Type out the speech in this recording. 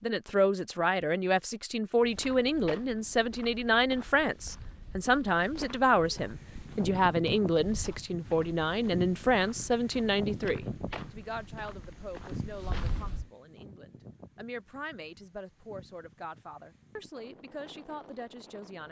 Then it throws its rider, and you have 1642 in England and 1789 in France. And sometimes it devours him, and you have in England 1649 and in France 1793. To be godchild of the Pope was no longer possible in England. A mere primate is but a poor sort of godfather. Firstly, because she thought the Duchess Josiana